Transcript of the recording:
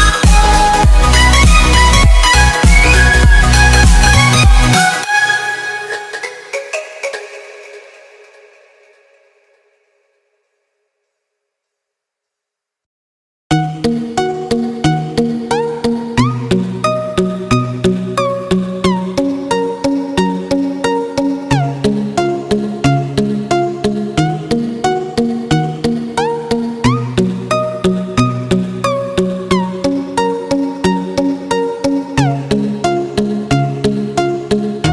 (no speech)